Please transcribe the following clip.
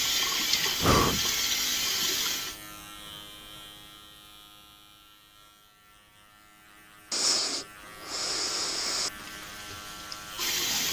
(no speech)